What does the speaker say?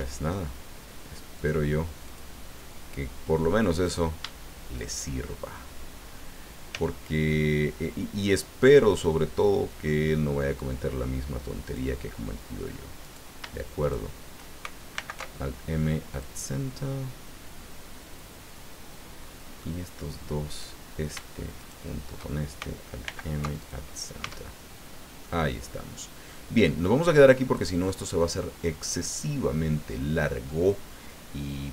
Pues nada, espero yo que por lo menos eso les sirva. Porque, y espero sobre todo que él no vaya a cometer la misma tontería que he cometido yo. De acuerdo. Alt M acento. Y estos dos, este junto con este, Alt M acento. Ahí estamos. Bien, nos vamos a quedar aquí porque si no esto se va a hacer excesivamente largo. Y